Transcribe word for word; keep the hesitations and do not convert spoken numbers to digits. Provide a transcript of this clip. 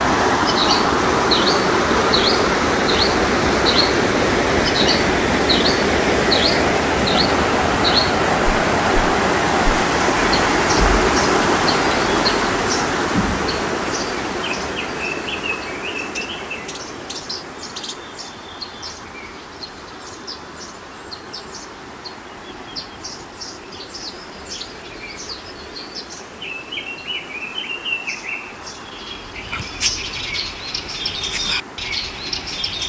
(no speech)